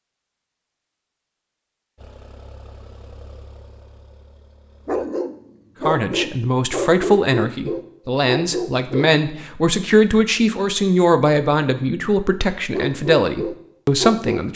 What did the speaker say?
Carnage and the most frightful anarchy. The lands, like the men, were secured to a chief or seigneur by a bond of mutual protection and fidelity. There was something on the